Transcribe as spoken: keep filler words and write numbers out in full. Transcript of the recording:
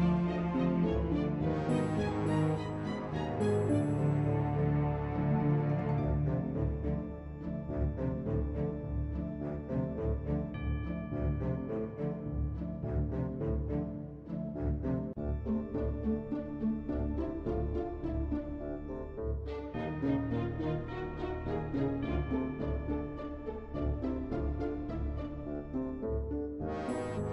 (no speech)